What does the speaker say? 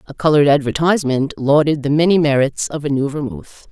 A colored advertisement lauded the many merits of a new vermouth.